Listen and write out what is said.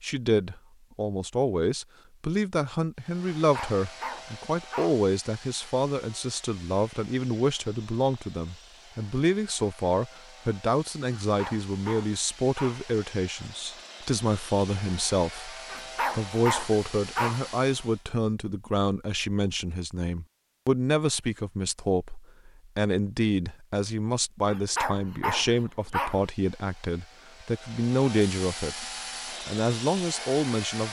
She did, almost always, believe that Henry loved her, and quite always that his father and sister loved and even wished her to belong to them. And believing so far, her doubts and anxieties were merely sportive irritations. "It is my father himself." Her voice faltered, and her eyes were turned to the ground as she mentioned his name. He would never speak of Miss Thorpe, and indeed, as he must by this time be ashamed of the part he had acted, there could be no danger of it. And as long as all mention of